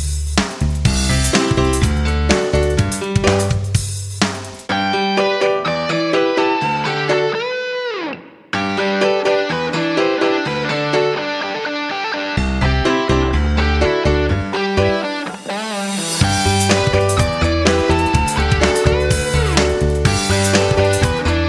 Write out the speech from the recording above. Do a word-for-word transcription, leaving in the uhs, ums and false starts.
(no speech)